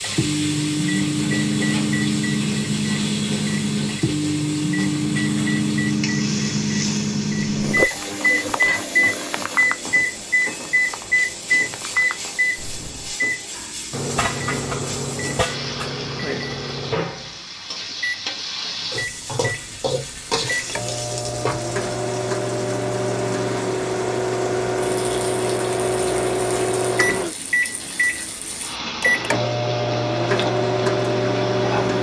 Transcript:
(no speech)